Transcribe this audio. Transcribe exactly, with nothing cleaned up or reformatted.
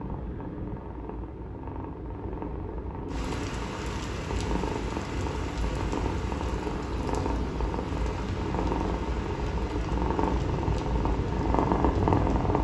(no speech)